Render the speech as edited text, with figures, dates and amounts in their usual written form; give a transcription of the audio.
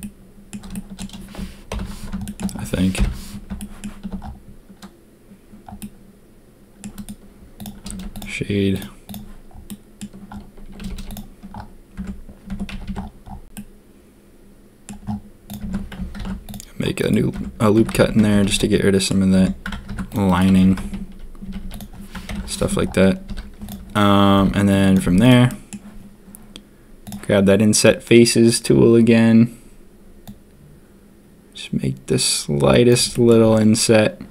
I think. Shade. Make a loop cut in there just to get rid of some of that lining, stuff like that. And then from there, grab that Inset Faces tool again. Just make the slightest little inset.